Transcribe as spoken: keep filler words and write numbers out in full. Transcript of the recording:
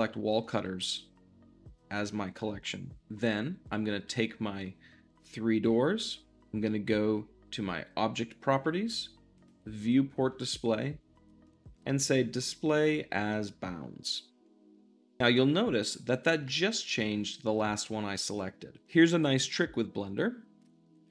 select wall cutters as my collection. Then I'm going to take my three doors. I'm going to go to my object properties, viewport display, and say display as bounds. Now you'll notice that that just changed the last one I selected. Here's a nice trick with Blender.